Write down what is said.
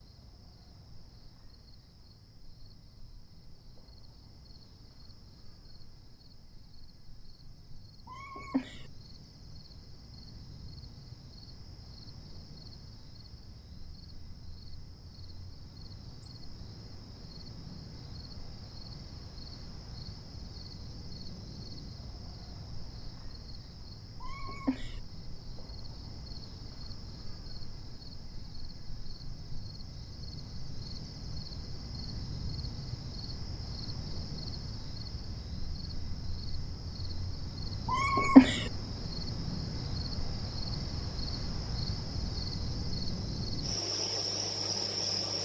(no speech)